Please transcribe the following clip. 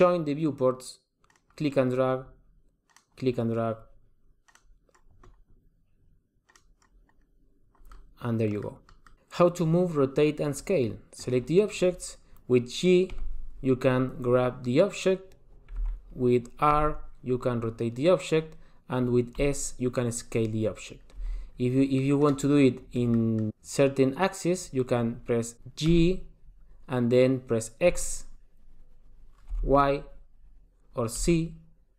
join the viewports, click and drag, and there you go. How to move, rotate and scale. Select the objects. With G you can grab the object, with R you can rotate the object, and with S you can scale the object. If you want to do it in certain axes, you can press G and then press X, Y or C